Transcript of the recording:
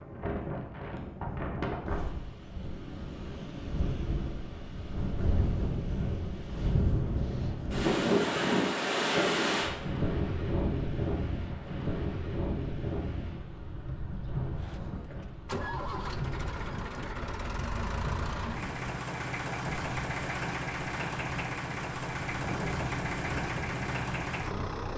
(no speech)